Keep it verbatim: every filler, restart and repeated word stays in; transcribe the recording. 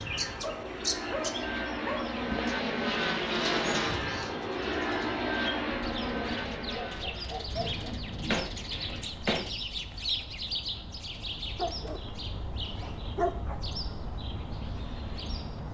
(no speech)